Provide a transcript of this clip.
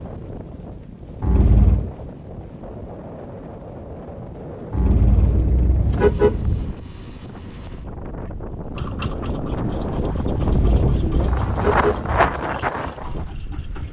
(no speech)